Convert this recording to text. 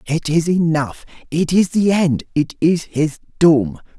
It is enough. It is the end. It is his doom.